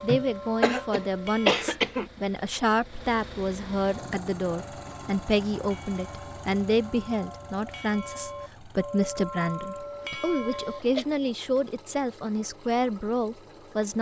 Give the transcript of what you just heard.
They were going for their bonnets when a sharp tap was heard at the door, and Peggy opened it, and they beheld, not Francis, but Mr. Brandon. The scowl which occasionally showed itself on his square brow was